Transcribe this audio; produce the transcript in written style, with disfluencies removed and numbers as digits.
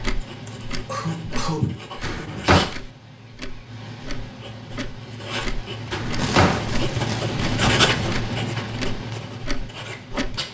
(no speech)